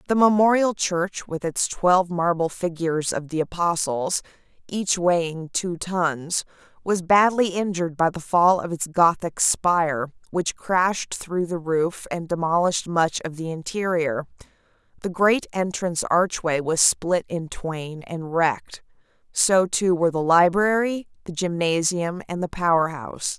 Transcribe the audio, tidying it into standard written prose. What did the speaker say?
The memorial church, with its 12 marble figures of the apostles, each weighing 2 tons, was badly injured by the fall of its Gothic spire, which crashed through the roof and demolished much of the interior. The great entrance archway was split in twain and wrecked. So too were the library, the gymnasium, and the powerhouse.